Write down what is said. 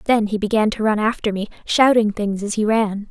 Then he began to run after me, shouting things as he ran.